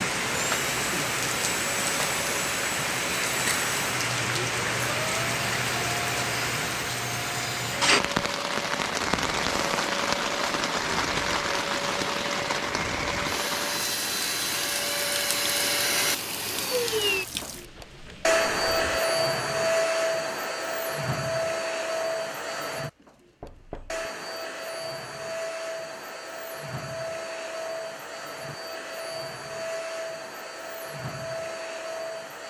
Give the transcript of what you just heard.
(no speech)